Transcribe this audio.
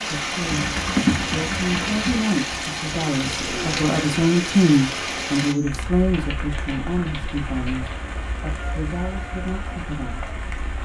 of his own king, and he would have slain Zoroastrian and his companions, but the Daleks would not pick it up.